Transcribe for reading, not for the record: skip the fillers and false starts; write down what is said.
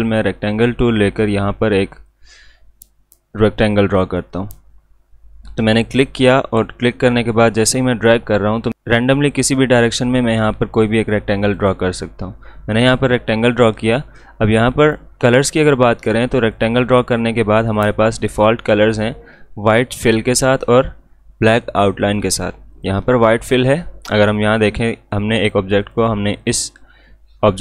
मैं rectangle tool लेकर यहाँ पर एक रेक्टेंगल ड्रॉ करता हूँ। तो मैंने क्लिक किया और क्लिक करने के बाद जैसे ही मैं ड्रैग कर रहा हूँ तो रैंडमली किसी भी डायरेक्शन में मैं यहाँ पर कोई भी एक रेक्टेंगल ड्रॉ कर सकता हूँ। मैंने यहाँ पर रेक्टेंगल ड्रॉ किया। अब यहाँ पर कलर्स की अगर बात करें तो रेक्टेंगल ड्रॉ करने के बाद हमारे पास डिफ़ॉल्ट कलर्स हैं वाइट फिल के साथ और ब्लैक आउटलाइन के साथ। यहाँ पर वाइट फिल है। अगर हम यहाँ देखें, हमने एक ऑब्जेक्ट को हमने इस